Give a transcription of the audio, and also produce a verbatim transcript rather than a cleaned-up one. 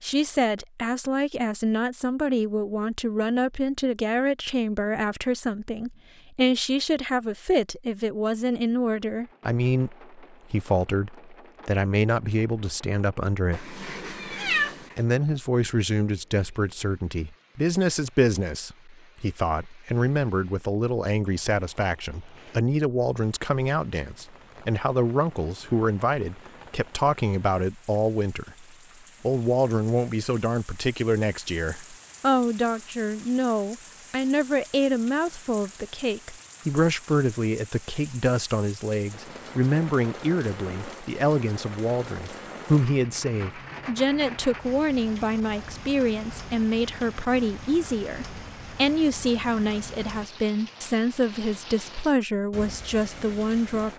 she said, as like as not somebody would want to run up into the garret chamber after something, and she should have a fit if it wasn't in order. I mean, he faltered, that I may not be able to stand up under it. And then his voice resumed its desperate certainty. Business is business, he thought, and remembered with a little angry satisfaction Anita Waldron's coming out dance, and how the Runkles, who were invited, kept talking about it all winter. Old Waldron won't be so darn particular next year. Oh, Doctor, no. I never ate a mouthful of the cake. He brushed furtively at the cake dust on his legs, remembering irritably the elegance of Waldron, whom he had saved. Janet took warning by my experience and made her party easier. And you see how nice it has been. Sense of his displeasure was just the one drop